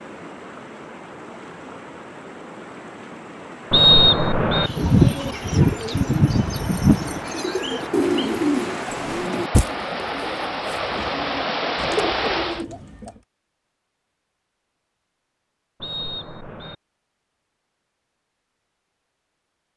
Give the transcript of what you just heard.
(no speech)